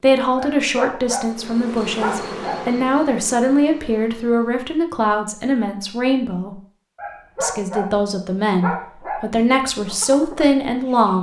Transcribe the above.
They had halted a short distance from the bushes, and now there suddenly appeared through a rift in the clouds an immense rainbow, as did those of the men, but their necks were so thin and long